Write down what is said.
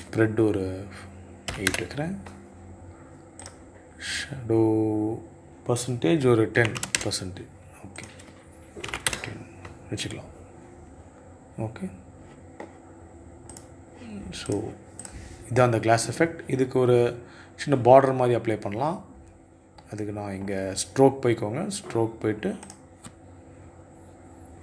Thread ஒரு 8 வைக்கிறேன். Shadow percentage ஒரு 10%. ஓகே, வச்சுக்கலாம். ஓகே, ஸோ இதான் அந்த கிளாஸ் எஃபெக்ட். இதுக்கு ஒரு சின்ன பார்டர் மாதிரி அப்ளை பண்ணலாம். அதுக்கு நான் இங்கே ஸ்ட்ரோக் போய்க்கோங்க. ஸ்ட்ரோக் போயிட்டு